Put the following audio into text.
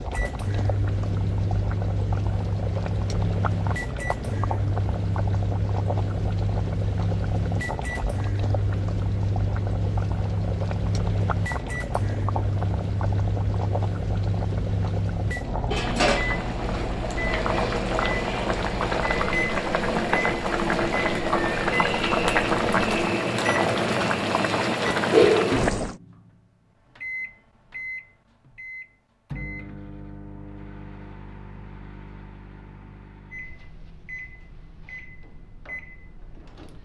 (no speech)